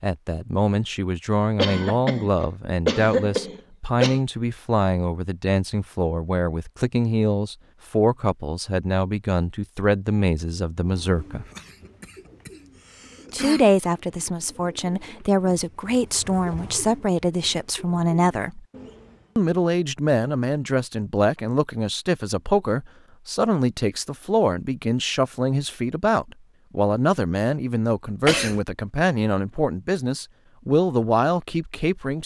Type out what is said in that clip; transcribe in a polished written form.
At that moment she was drawing on a long glove, and doubtless pining to be flying over the dancing floor where, with clicking heels, 4 couples had now begun to thread the mazes of the mazurka. 2 days after this misfortune, there arose a great storm which separated the ships from one another. Middle-aged man, a man dressed in black and looking as stiff as a poker, suddenly takes the floor and begins shuffling his feet about, while another man, even though conversing with a companion on important business, will the while keep capering